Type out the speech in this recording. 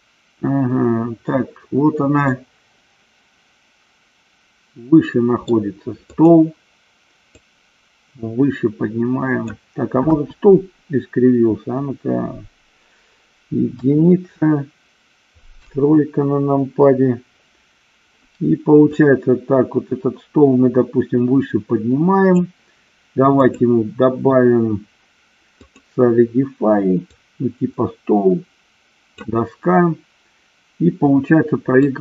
Ага, так, вот она. Выше находится стол. Выше поднимаем. Так, а может стол искривился? А ну-ка. Единица. Тройка на нампаде. И получается так, вот этот стол мы, допустим, выше поднимаем. Давайте ему добавим Solidify, ну, типа стол, доска. И получается проигрываем.